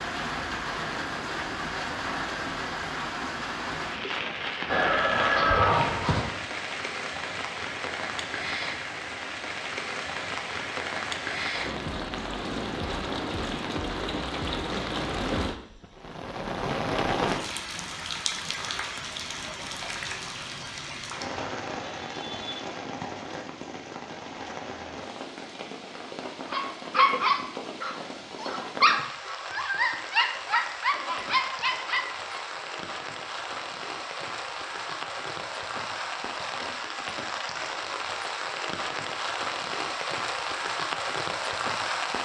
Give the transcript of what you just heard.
(no speech)